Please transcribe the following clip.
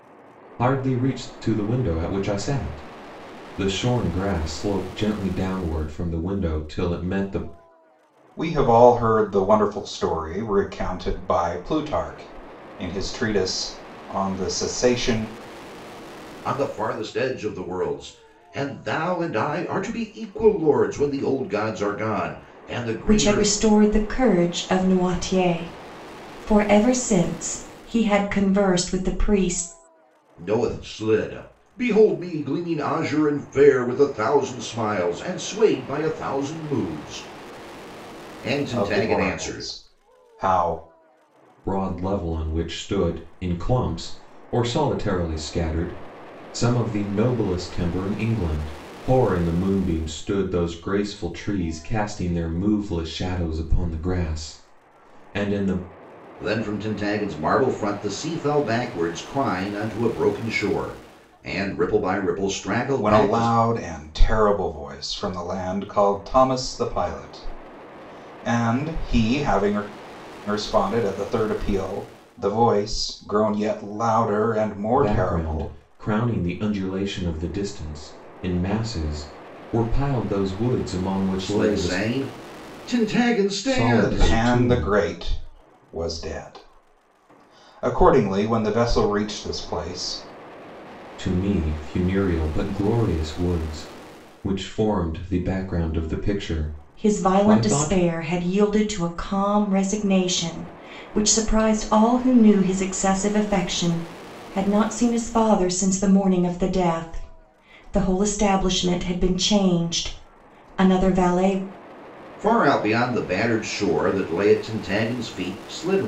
hardly reached to the window at which I sat. The shorn grass sloped gently downward from the window till it met the... We have all heard the wonderful story recounted by Plutarch in his treatise on the cessation. On the farthest edge of the worlds, and thou and I are to be equal lords when the old gods are gone, and the which had restored the courage of Noirtier, for ever since he had conversed with the priest. Knoweth Slid, behold me gleaming azure and fair with 1,000 smiles, and swayed by 1,000 moods. And Tintaggon answers, how? Broad level on which stood, in clumps, or solitarily scattered, some of the noblest timber in England. Hoar in the moonbeams stood those graceful trees, casting their moveless shadows upon the grass. And in the... Then from Tintaggon's marble front the sea fell backwards, crying unto a broken shore, and ripple by ripple straggled when a loud and terrible voice from the land called Thomas the pilot. And he, having responded at the third appeal, the voice, grown yet louder and more terrible, crowning the undulation of the distance, in masses, were piled those woods among which lay saying, Tintaggon stand! And the Great was dead. Accordingly, when the vessel reached this place, to me funereal but glorious woods, which formed the background of the picture, his violent despair had yielded to a calm resignation, which surprised all who knew his excessive affection, had not seen his father since the morning of the death. The whole establishment had been changed. Another valet. Far out beyond the battered shore that lay at Tintaggon's feet, Slid